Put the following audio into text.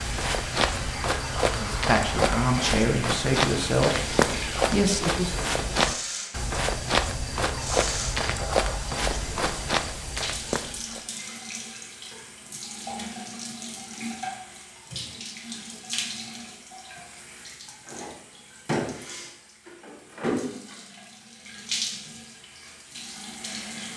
Attach your armchair and you say to yourself, yes, it is.